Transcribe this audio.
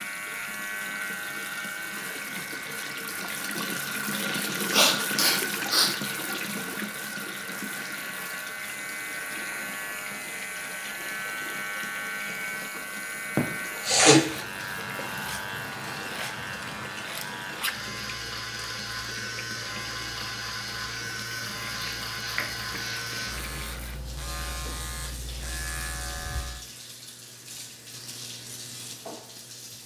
(no speech)